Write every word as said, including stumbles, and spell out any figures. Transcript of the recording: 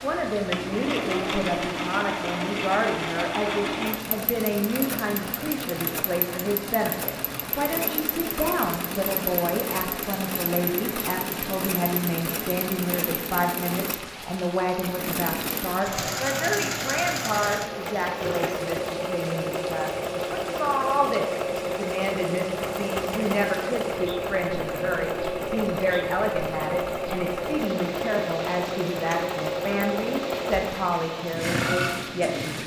One of them immediately put up his monocle regarding her as if she had been a new kind of creature displayed for his benefit. "Why don't you sit down, little boy?" asked one of the ladies, after Toby had remained standing near the five minutes and the wagon was about to start. "The dirty tramcars!" ejaculated Missus Jane in disgust. "What's all this?" demanded Missus C, who never could speak French in a hurry, being very elegant at it, and exceedingly careful as to his attitude. "Bambi," said Polly carelessly, yet she